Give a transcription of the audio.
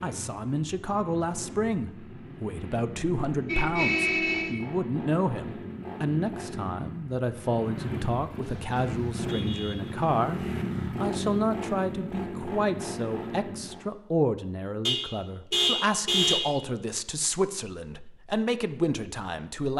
I saw him in Chicago last spring. Weighed about 200 pounds. You wouldn't know him. And next time that I fall into talk with a casual stranger in a car, I shall not try to be quite so extraordinarily clever. I'll ask you to alter this to Switzerland and make it wintertime to allow